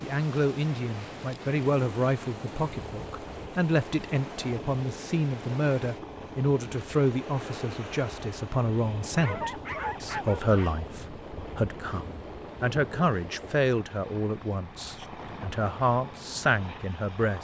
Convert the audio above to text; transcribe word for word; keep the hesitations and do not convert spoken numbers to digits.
The Anglo-Indian might very well have rifled the pocket-book and left it empty upon the scene of the murder in order to throw the officers of justice upon a wrong scent. Of her life had come, and her courage failed her all at once, and her heart sank in her breast.